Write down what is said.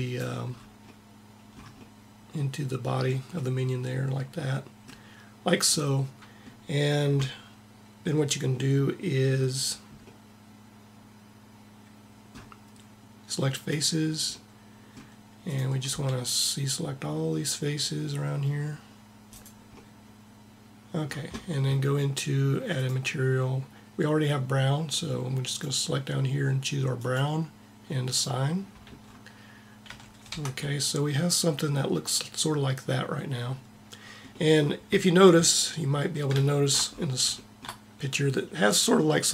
body of the minion there, like that, like so. And then what you can do is select faces, and we just want to select all these faces around here. Okay, and then go into edit material. We already have brown, so I'm just going to select down here and choose our brown and assign. Okay, so we have something that looks sort of like that right now. And if you notice, you might be able to notice in this picture that has sort of like